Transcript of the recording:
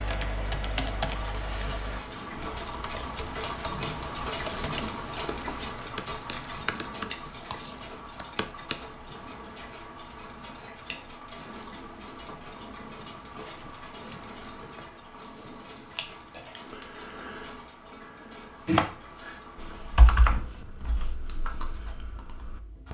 (no speech)